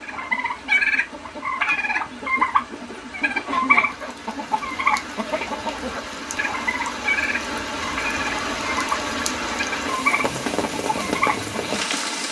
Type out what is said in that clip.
(no speech)